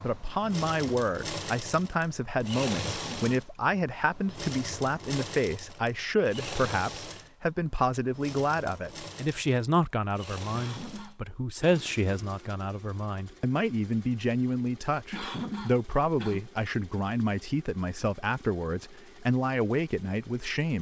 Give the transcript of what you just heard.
but upon my word, I sometimes have had moments when if I had happened to be slapped in the face, I should, perhaps, have been positively glad of it. And if she has not gone out of her mind, but who says she has not gone out of her mind? I might even be genuinely touched, though probably I should grind my teeth at myself afterwards and lie awake at night with shame.